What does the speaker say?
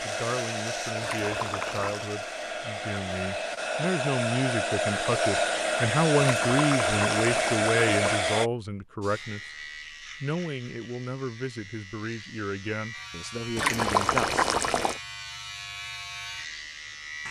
The darling mispronunciations of childhood. Dear me. There is no music that can touch it, and how one grieves when it wastes away and dissolves into correctness, knowing it will never visit his bereaved ear again.